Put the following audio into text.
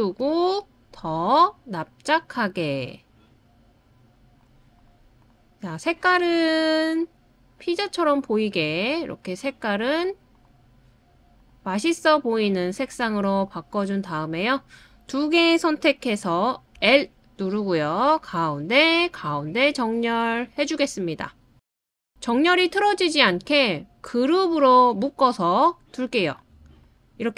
키우고 더 납작하게. 자, 색깔은 피자처럼 보이게 이렇게 색깔은 맛있어 보이는 색상으로 바꿔준 다음에요. 2개 선택해서 L 누르고요. 가운데 정렬 해주겠습니다. 정렬이 틀어지지 않게 그룹으로 묶어서 둘게요.